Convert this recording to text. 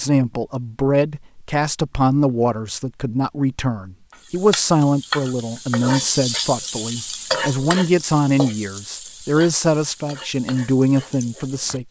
example of bread cast upon the waters that could not return. He was silent for a little and then said thoughtfully, "As one gets on in years, there is satisfaction in doing a thing for the sake